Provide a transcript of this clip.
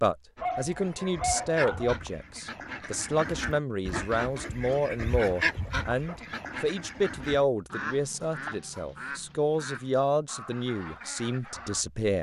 But, as he continued to stare at the objects, the sluggish memories roused more and more, and, for each bit of the old that reasserted itself, scores of yards of the new seemed to disappear.